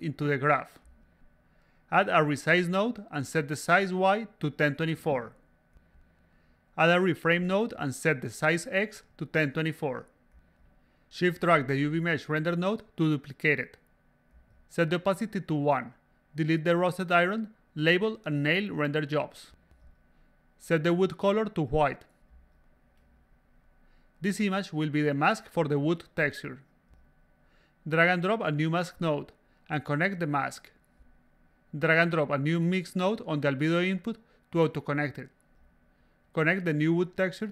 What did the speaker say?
into the graph. Add a resize node and set the size Y to 1024. Add a reframe node and set the size X to 1024. Shift drag the UV Mesh render node to duplicate it. Set the opacity to 1. Delete the rusted iron, label and nail render jobs. Set the wood color to white. This image will be the mask for the wood texture. Drag and drop a new mask node and connect the mask. Drag and drop a new mix node on the albedo input to auto-connect it. Connect the new wood texture